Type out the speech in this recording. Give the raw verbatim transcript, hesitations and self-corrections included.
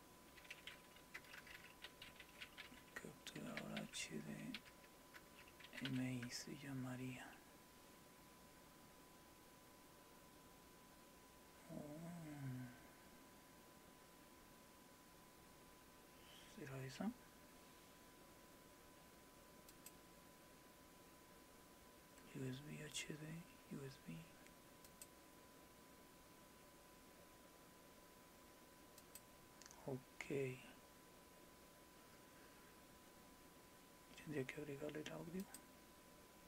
Capturador H D M I se llamaría. ¿Será esa? U S B H D, U S B. Ok. Tendría que agregarle el audio.